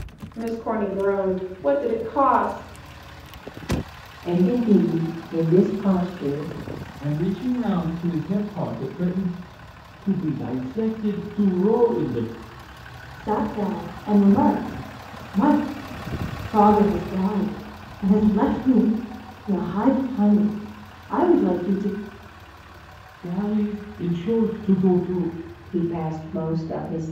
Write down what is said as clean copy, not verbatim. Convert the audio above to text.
Miss Corney groaned. What did it cost? And indeed, in this posture, and reaching round to his hip pocket, threatened to be dissected to roll in the... Sat down and remarked, Mike, father has died and has left me in a high planet. I would like you to... Sally, in short, to go to... He passed most of his